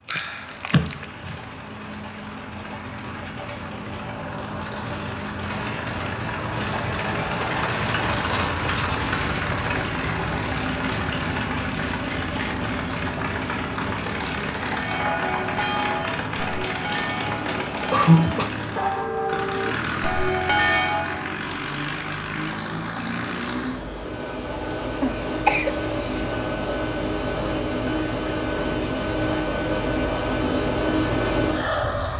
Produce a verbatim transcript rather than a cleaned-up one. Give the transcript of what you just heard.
(no speech)